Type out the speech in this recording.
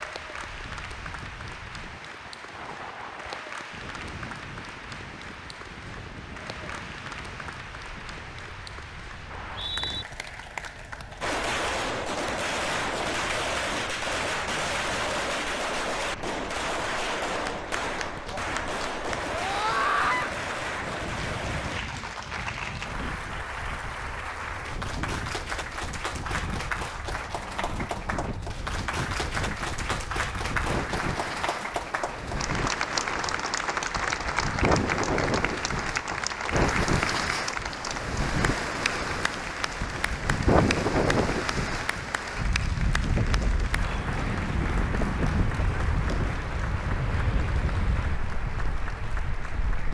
(no speech)